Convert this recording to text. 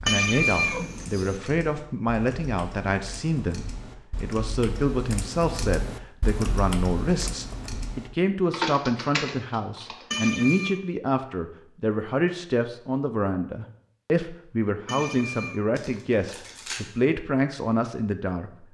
and I made out they were afraid of my letting out that I had seen them. It was Sir Gilbert himself said they could run no risks. It came to a stop in front of the house, and immediately after there were hurried steps on the veranda. If we were housing some erratic guest who played pranks on us in the dark,